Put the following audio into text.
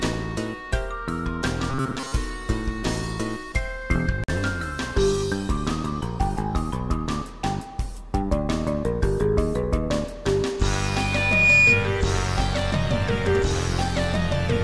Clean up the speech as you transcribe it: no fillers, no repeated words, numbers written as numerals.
(no speech)